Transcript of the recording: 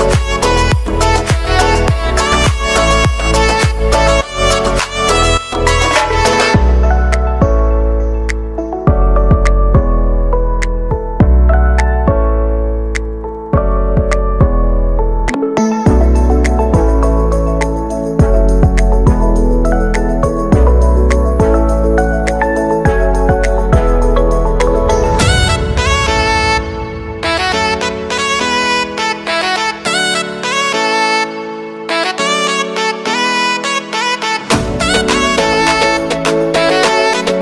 (no speech)